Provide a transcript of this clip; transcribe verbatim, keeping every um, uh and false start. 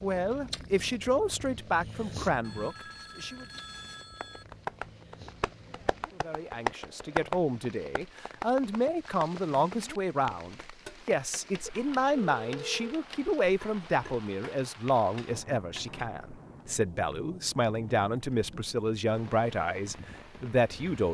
Well, if she drove straight back from Cranbrook, she would be very anxious to get home today, and may come the longest way round. Yes, it's in my mind she will keep away from Dapplemere as long as ever she can, said Bellew, smiling down into Miss Priscilla's young bright eyes. That you don't